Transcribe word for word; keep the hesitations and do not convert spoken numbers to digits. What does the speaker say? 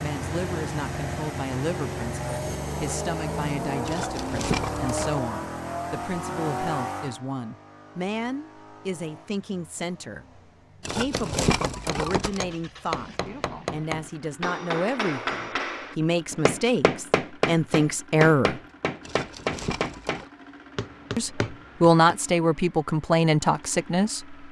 Man's liver is not controlled by a liver principle, his stomach by a digestive principle, and so on. The principle of health is one. Man is a thinking center, capable of originating thought. And as he does not know everything, he makes mistakes and thinks error. Who will not stay where people complain and talk sickness,